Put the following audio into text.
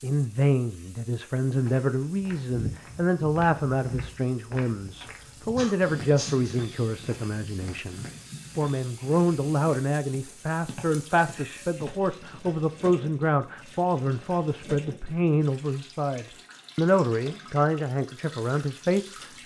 In vain did his friends endeavor to reason, and then to laugh him out of his strange whims. For when did ever just reason cure a sick imagination? Poor man groaned aloud in agony. Faster and faster sped the horse over the frozen ground. Farther and farther spread the pain over his side. The notary, tying a handkerchief around his face,